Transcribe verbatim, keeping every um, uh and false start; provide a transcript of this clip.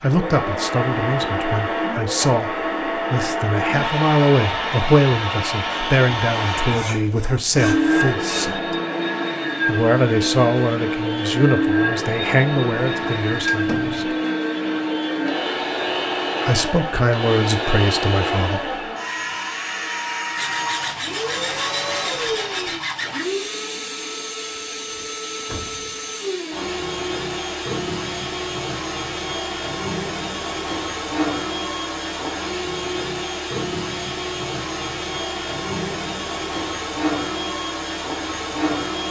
I looked up with startled amazement when I saw, less than a half a mile away, a whaling vessel bearing down toward me with her sail full set. Wherever they saw one of the king's uniforms, they hanged the wearer to the nearest lamppost. I spoke kind words of praise to my father.